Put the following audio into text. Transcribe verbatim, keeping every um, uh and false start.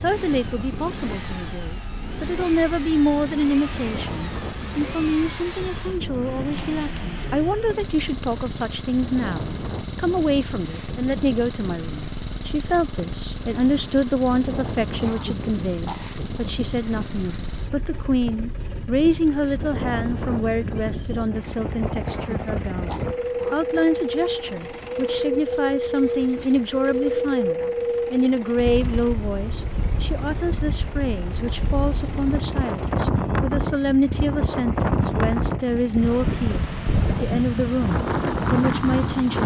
Certainly it would be possible to rebuild, but it'll never be more than an imitation. And for me, something essential will always be lacking. I wonder that you should talk of such things now. Come away from this, and let me go to my room. She felt this, and understood the want of affection which it conveyed, but she said nothing of it. But the queen, raising her little hand from where it rested on the silken texture of her gown, outlined a gesture which signifies something inexorably final, and in a grave, low voice, she utters this phrase which falls upon the silence with the solemnity of a sentence whence there is no appeal, at the end of the room, from which my attention